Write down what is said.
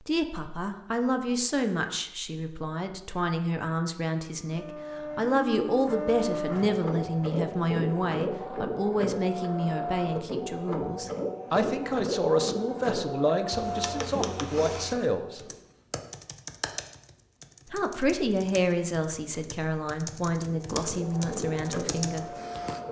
"Dear Papa, I love you so much," she replied, twining her arms round his neck. "I love you all the better for never letting me have my own way, but always making me obey and keep to rules." "I think I saw a small vessel lying some distance off with white sails." "How pretty your hair is, Elsie," said Caroline, winding the glossy ringlets around her finger.